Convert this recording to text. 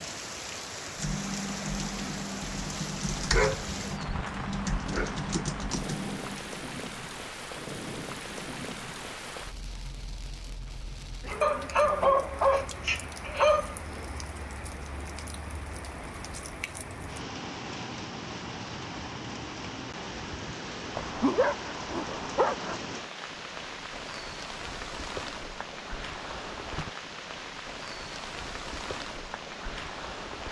(no speech)